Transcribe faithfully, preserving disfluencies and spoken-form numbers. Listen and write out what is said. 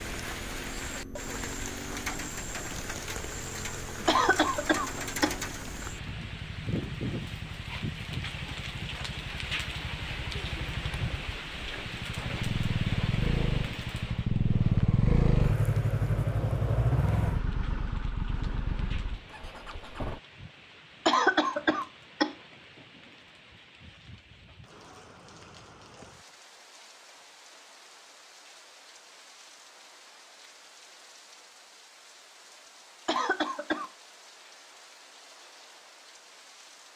(no speech)